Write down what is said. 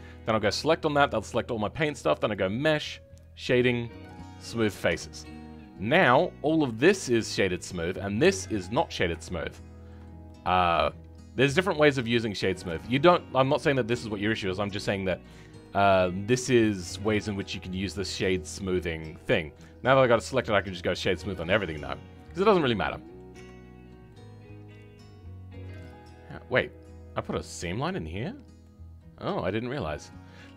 Then I'll go select on that, that'll select all my paint stuff, then I go mesh, shading, smooth faces. Now, all of this is shaded smooth, and this is not shaded smooth. There's different ways of using shade smooth. I'm not saying that this is what your issue is, I'm just saying that this is ways in which you can use the shade smoothing thing. Now that I got it selected, I can just go shade smooth on everything now, because it doesn't really matter. Wait, I put a seam line in here? Oh, I didn't realize.